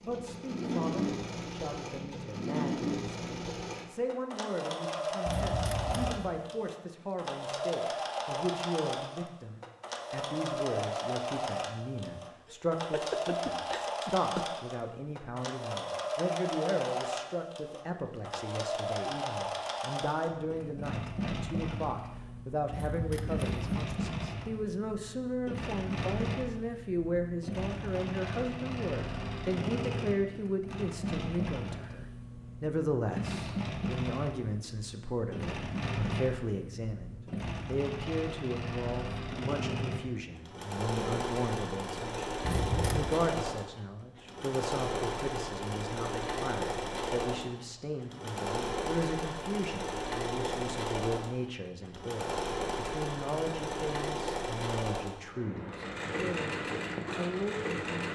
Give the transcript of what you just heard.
But speak, father, shouted Demeter, mad with his. Say one word and you contest, even by force, this harboring state, of which you are the victim. At these words, Yaquita and Nina, struck with Yaquita, stopped without any power to move. Red Ribeiro was struck with apoplexy yesterday evening, and died during the night at 2 o'clock, without having recovered his consciousness. He was no sooner informed by his nephew where his daughter and her husband were, than he declared he would instantly go to her. Nevertheless, when the arguments in support of it were carefully examined, they appeared to involve much confusion and unwarrantable attention. With regard to such knowledge, philosophical criticism does not require that we should abstain from belief. There is a confusion in which use of the word nature is employed, between knowledge of things and knowledge of truths.